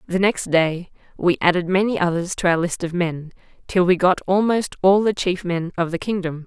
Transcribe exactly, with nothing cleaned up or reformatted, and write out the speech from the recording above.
The next day, we added many others to our list of men, till we got almost all the chief men of the kingdom,